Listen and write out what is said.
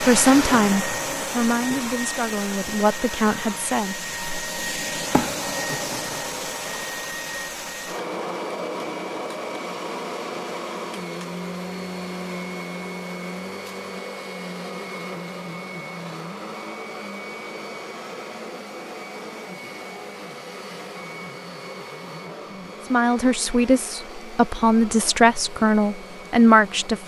For some time, her mind had been struggling with what the Count had said. Smiled her sweetest upon the distressed colonel, and marched to